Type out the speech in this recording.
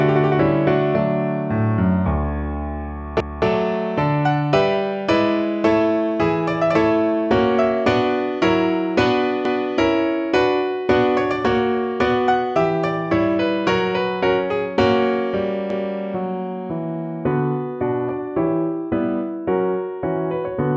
(no speech)